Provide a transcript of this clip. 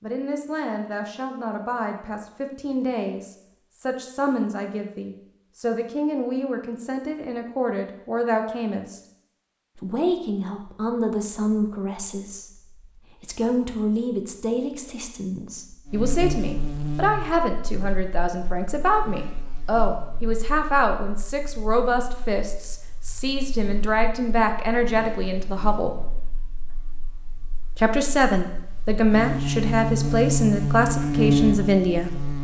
But in this land thou shalt not abide past 15 days. Such summons I give thee." So the King and we were consented and accorded, or thou camest. Waking up under the sun caresses. It's going to relieve its daily existence. You will say to me, "But I haven't 200,000 francs about me." Oh, he was half out when 6 robust fists seized him and dragged him back energetically into the hovel. Chapter 7. The Gemach should have his place in the classifications of India.